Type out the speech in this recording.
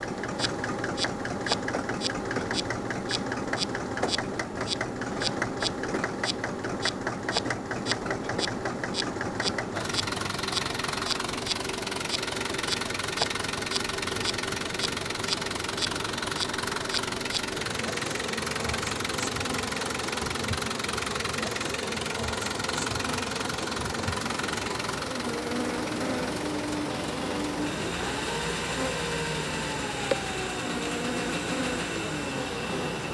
(no speech)